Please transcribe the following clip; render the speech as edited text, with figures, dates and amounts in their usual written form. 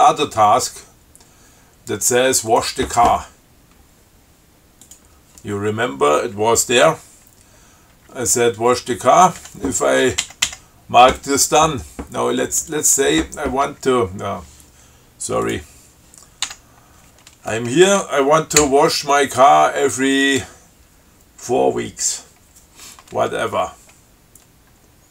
other task that says wash the car. You remember it was there. I said wash the car. If I mark this done. Now let's say I want to, sorry, I'm here, I want to wash my car every 4 weeks, whatever.